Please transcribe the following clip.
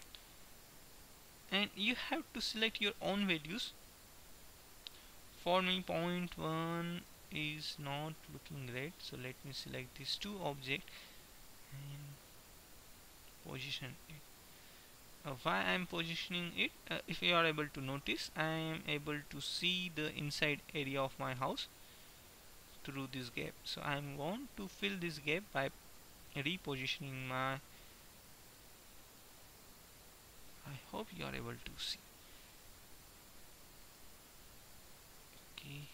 and you have to select your own values. For me 0.1 is not looking great, so let me select these two objects and position it. Why I am positioning it, if you are able to notice, I am able to see the inside area of my house through this gap. So I want to fill this gap by repositioning my, I hope you are able to see. Okay,